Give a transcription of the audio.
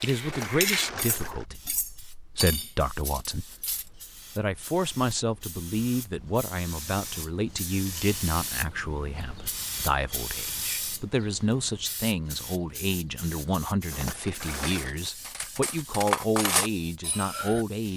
"It is with the greatest difficulty," said Dr. Watson, "that I force myself to believe that what I am about to relate to you did not actually happen. Die of old age. But there is no such thing as old age under 150 years. What you call old age is not old age